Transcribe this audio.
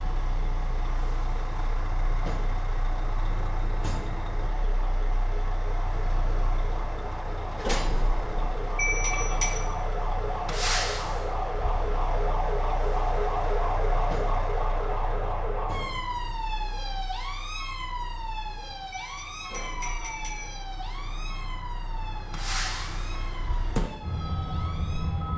(no speech)